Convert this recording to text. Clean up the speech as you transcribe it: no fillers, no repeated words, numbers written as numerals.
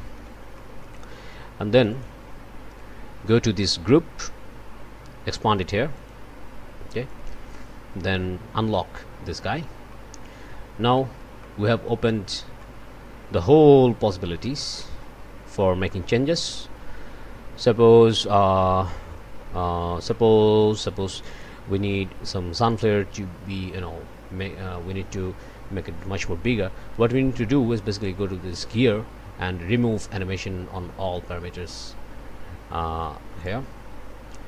and then go to this group, expand it here. Okay, then unlock this guy. Now we have opened the whole possibilities for making changes. Suppose we need some sunflare to be, we need to make it much more bigger. What we need to do is basically go to this gear and remove animation on all parameters here.